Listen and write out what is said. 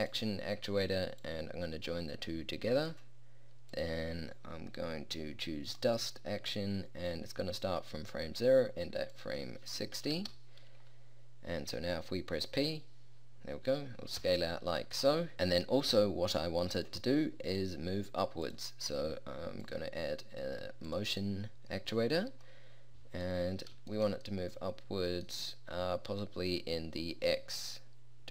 action actuator, and I'm going to join the two together. Then I'm going to choose dust action, and it's going to start from frame 0, end at frame 60. And so now if we press P, there we go, it'll scale out like so. And then also what I want it to do is move upwards. So I'm going to add a motion actuator, and we want it to move upwards, possibly in the X